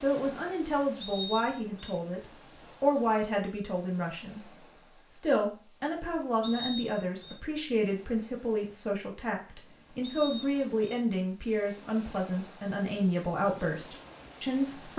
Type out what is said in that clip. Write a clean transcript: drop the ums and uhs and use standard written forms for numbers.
though it was unintelligible why he had told it, or why it had to be told in Russian. Still, Anna Pávlovna and the others appreciated Prince Hippolyte's social tact in so agreeably ending Pierre's unpleasant and unamiable outburst.